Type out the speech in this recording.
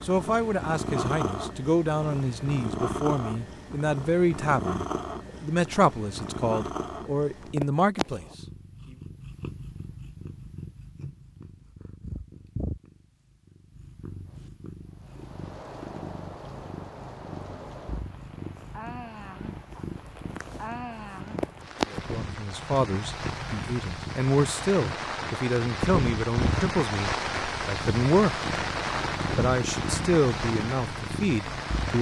So if I were to ask His Highness to go down on his knees before me in that very tavern, the Metropolis it's called, or in the marketplace, from his father's, he ate it. And worse still, if he doesn't kill me but only cripples me, I couldn't work. But I should still be enough to feed